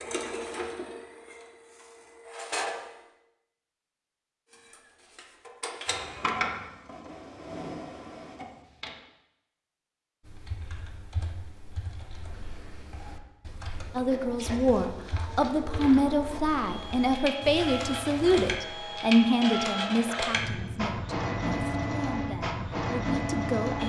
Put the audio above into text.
Other girls wore of the palmetto flag and of her failure to salute it, and handed her Miss Patton's note. His plan then would be to go and